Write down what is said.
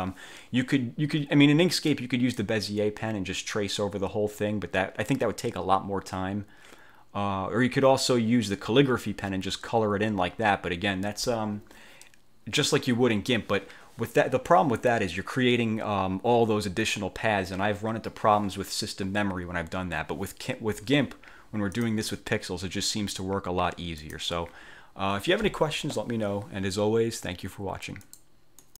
You could, I mean, in Inkscape, you could use the Bezier pen and just trace over the whole thing, but I think that would take a lot more time. Or you could also use the calligraphy pen and just color it in like that. But again, that's just like you would in GIMP. But with that, the problem with that is you're creating all those additional paths, and I've run into problems with system memory when I've done that. But with GIMP, when we're doing this with pixels, it just seems to work a lot easier. So if you have any questions, let me know. And as always, thank you for watching.